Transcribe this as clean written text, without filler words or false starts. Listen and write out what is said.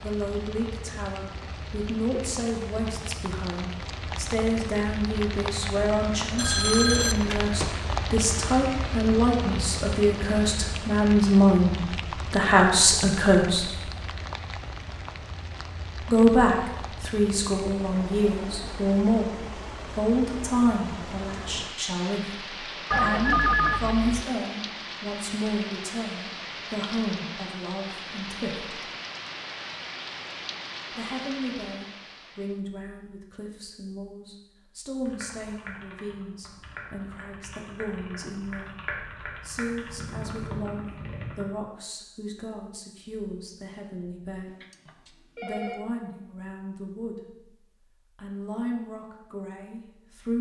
The low bleak tower, with naught save wastes behind, stares down the abyss whereon chance really immersed this type and likeness of the accursed man's mind, the house accursed. Go back 80 long years or more, old time the latch shall live, and from his urn once more return the home of love and thrift. The heavenly bay, ringed round with cliffs and moors, storm-stained ravines, and crags that lawns inland, soothes as with love the rocks whose God secures the heavenly bay. Then winding round the wood, and lime rock grey through